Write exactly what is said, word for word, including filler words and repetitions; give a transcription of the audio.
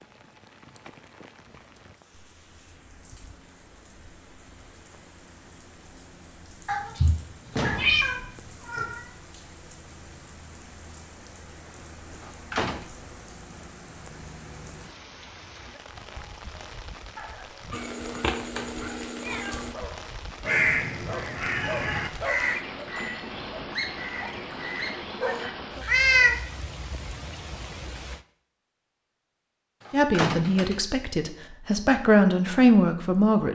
Happier than he had expected, has background and framework for Margaret